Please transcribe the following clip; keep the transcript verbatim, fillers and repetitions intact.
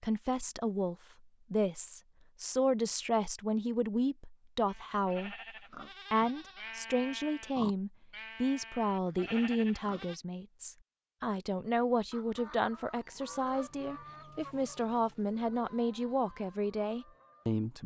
confessed a wolf. This, sore distressed when he would weep, doth howl. And, strangely tame, these prowl the Indian tiger's mates. I don't know what you would have done for exercise, dear, if Mister Hoffman had not made you walk every day. Aim to